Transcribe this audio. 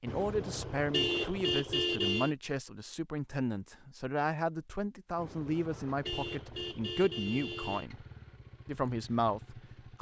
in order to spare me 3 visits to the money chest of the superintendent, so that I had the 20,000 livres in my pocket in good new coin. From his mouth,